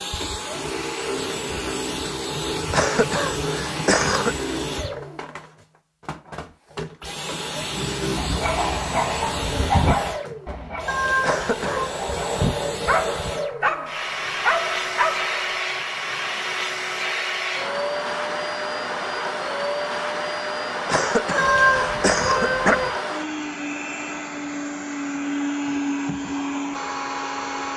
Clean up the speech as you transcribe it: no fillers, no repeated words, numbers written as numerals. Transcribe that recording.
(no speech)